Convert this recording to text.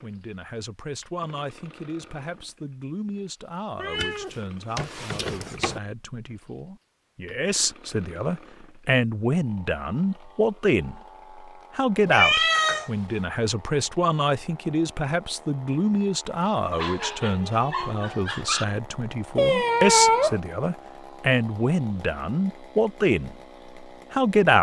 When dinner has oppressed one, I think it is perhaps the gloomiest hour which turns out of the sad 24. "Yes," said the other, "and when done, what then? How get out? When dinner has oppressed one, I think it is perhaps the gloomiest hour which turns out of the sad 24. "Yes," said the other, "and when done, what then? How get out?"